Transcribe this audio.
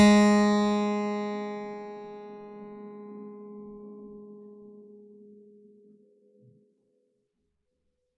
(no speech)